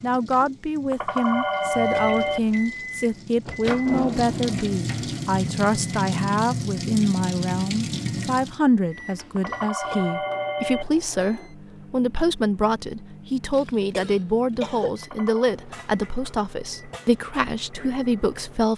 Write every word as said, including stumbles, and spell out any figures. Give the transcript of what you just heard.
"Now God be with him," said our king, "sith it will no better be. I trust I have within my realm five hundred as good as he." "If you please, sir, when the postman brought it, he told me that they'd bored the holes in the lid at the post office. They crashed, two heavy books fell